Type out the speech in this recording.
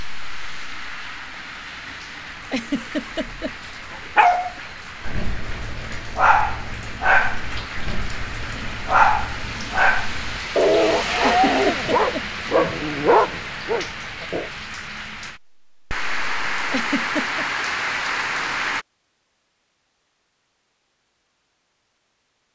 (no speech)